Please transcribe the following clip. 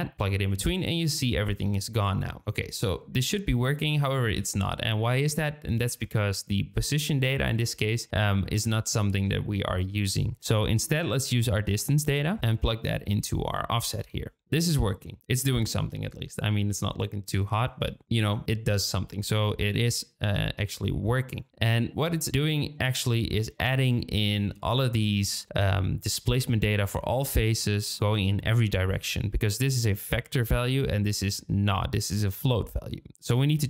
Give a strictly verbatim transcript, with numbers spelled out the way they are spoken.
plug it in between, and you see everything is gone now. Okay, so this should be working, however, it's not. And why is that? And that's because the position data in this case um, is not something that we are using. So instead, let's use our distance data and plug that into our offset here. This is working. It's doing something at least. I mean, it's not looking too hot, but you know, it does something. So it is uh, actually working. And what it's doing actually is adding in all of these um, displacement data for all faces going in every direction, because this is a vector value and this is not, this is a float value. So we need to